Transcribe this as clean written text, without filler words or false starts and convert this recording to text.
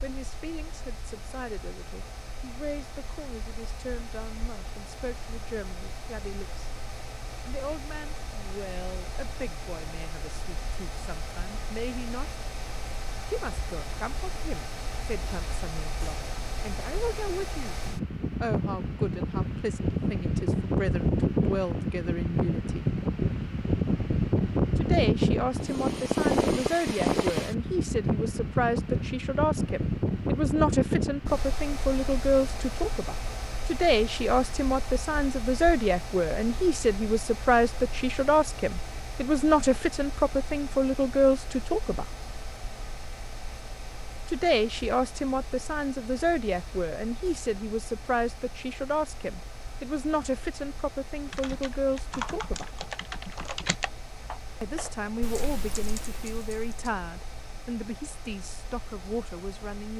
When his feelings had subsided a little, he raised the corners of his turned-down mouth and spoke to the German with flabby lips. And the old man, well, a big boy may have a sweet tooth sometimes, may he not? You must go and comfort him, said Count Samuel, and I will go with you. Oh, how good and how pleasant a thing it is for brethren to dwell together in unity. Today she asked him what the signs of the zodiac were, and he said he was surprised that she should ask him. It was not a fit and proper thing for little girls to talk about. Today she asked him what the signs of the zodiac were, and he said he was surprised that she should ask him. It was not a fit and proper thing for little girls to talk about. Today she asked him what the signs of the zodiac were, and he said he was surprised that she should ask him. It was not a fit and proper thing for little girls to talk about. By this time we were all beginning to feel very tired, and the Behisti's stock of water was running